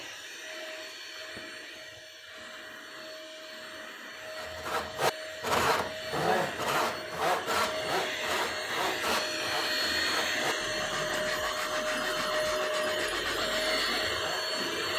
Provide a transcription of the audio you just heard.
(no speech)